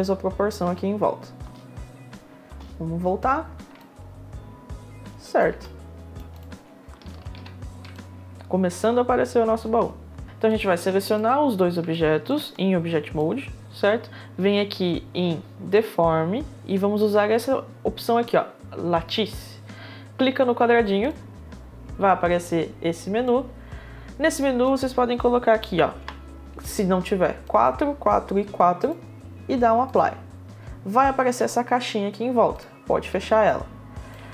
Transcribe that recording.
mesma proporção aqui em volta. Vamos voltar. Certo. Começando a aparecer o nosso baú. Então a gente vai selecionar os dois objetos em Object Mode, certo? Vem aqui em Deform e vamos usar essa opção aqui, ó, Lattice. Clica no quadradinho, vai aparecer esse menu. Nesse menu vocês podem colocar aqui, ó, se não tiver 4, 4 e 4 e dar um Apply. Vai aparecer essa caixinha aqui em volta, pode fechar ela.